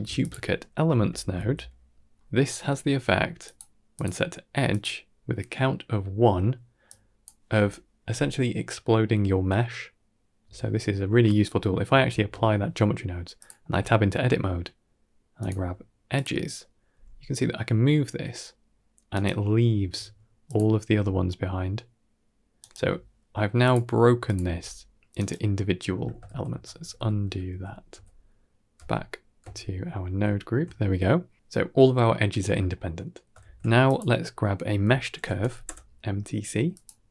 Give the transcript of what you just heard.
duplicate elements node, this has the effect, when set to edge with a count of 1, of essentially exploding your mesh. So this is a really useful tool. If I actually apply that geometry nodes and I tab into edit mode and I grab edges, you can see that I can move this and it leaves all of the other ones behind. So I've now broken this into individual elements. Let's undo that. Back to our node group. There we go. So all of our edges are independent. Now let's grab a meshed curve, MTC,